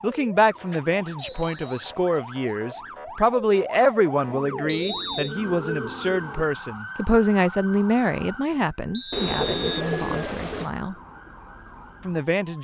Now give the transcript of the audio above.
Looking back from the vantage point of a score of years, probably everyone will agree that he was an absurd person. Supposing I suddenly marry, it might happen, he added with an involuntary smile. From the vantage